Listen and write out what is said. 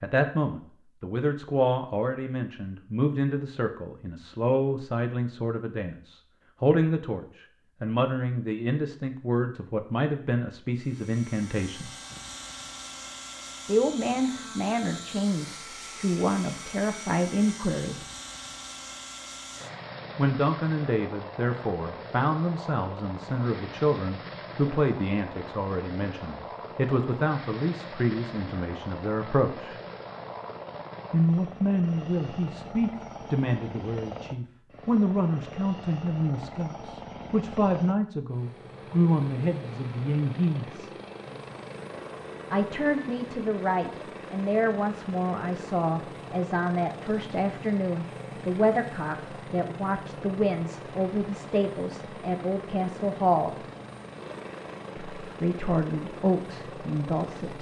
At that moment, the withered squaw, already mentioned, moved into the circle in a slow, sidling sort of a dance, holding the torch and muttering the indistinct words of what might have been a species of incantation. The old man's manner changed to one of terrified inquiry. When Duncan and David, therefore, found themselves in the center of the children who played the antics already mentioned, it was without the least previous intimation of their approach. "In what manner will he speak?" demanded the wary chief, "when the runners count to him the scalps, which 5 nights ago grew on the heads of the Yengeese?" I turned me to the right, and there once more I saw, as on that first afternoon, the weathercock that watched the winds over the stables at Oldcastle Hall, retorted Oakes in dulcet